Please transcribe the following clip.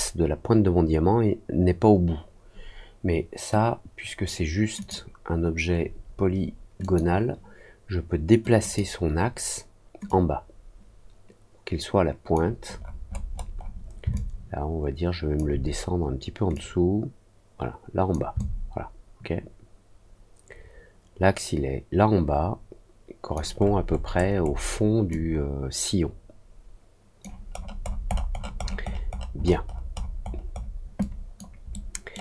de la pointe de mon diamant n'est pas au bout. Mais ça, puisque c'est juste un objet polygonal, je peux déplacer son axe en bas, qu'il soit à la pointe. Là, on va dire, je vais me le descendre un petit peu en dessous. Voilà, là en bas. Voilà, ok. L'axe, il est là en bas, il correspond à peu près au fond du sillon. Bien.